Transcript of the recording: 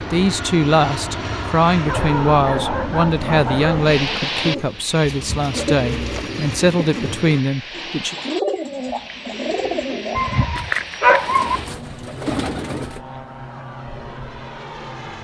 These two last, crying between whiles, wondered how the young lady could keep up so this last day, and settled it between them which